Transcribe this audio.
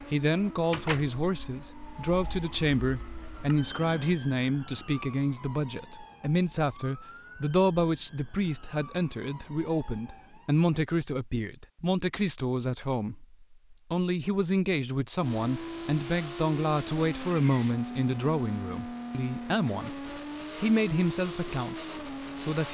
He then called for his horses, drove to the chamber, and inscribed his name to speak against the budget. A minute after, the door by which the priest had entered reopened, and Monte Cristo appeared. Monte Cristo was at home, only he was engaged with someone and begged Danglars to wait for a moment in the drawing room. "I am one." He made himself a count, so that